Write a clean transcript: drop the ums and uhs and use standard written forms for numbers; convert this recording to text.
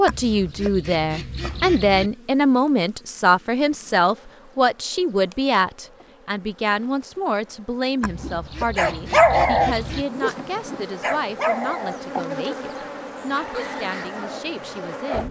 what do you do there?" And then in a moment saw for himself what she would be at, and began once more to blame himself heartily, because he had not guessed that his wife would not like to go naked, notwithstanding the shape she was in.